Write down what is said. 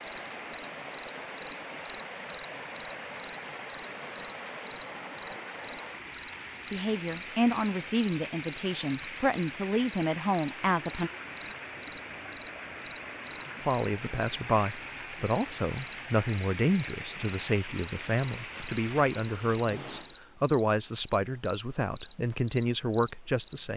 Behavior, and on receiving the invitation, threatened to leave him at home as a folly of the passerby, but also nothing more dangerous to the safety of the family, to be right under her legs. Otherwise, the spider does without and continues her work just the same.